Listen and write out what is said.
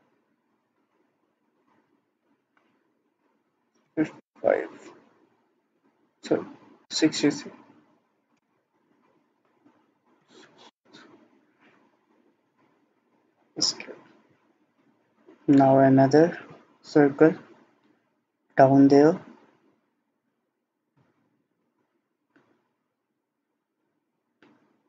55. Sorry, 63. Escape. Now another circle down there.